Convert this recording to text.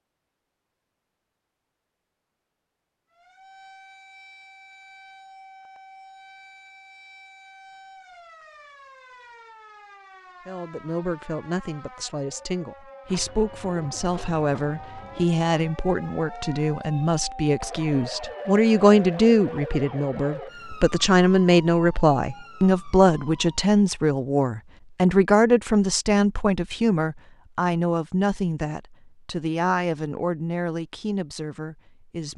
But Milberg felt nothing but the slightest tingle. He spoke for himself, however. He had important work to do and must be excused. "What are you going to do?" repeated Milberg, but the Chinaman made no reply. "Of blood which attends real war, and regarded from the standpoint of humor, I know of nothing that, to the eye of an ordinarily keen observer, is